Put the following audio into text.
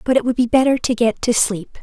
but it would be better to get to sleep.